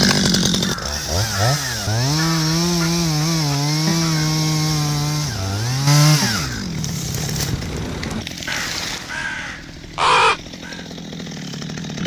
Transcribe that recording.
(no speech)